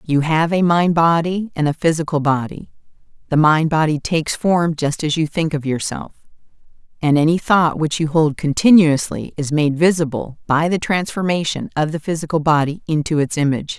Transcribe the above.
You have a mind-body and a physical body. The mind-body takes form just as you think of yourself. And any thought which you hold continuously is made visible by the transformation of the physical body into its image.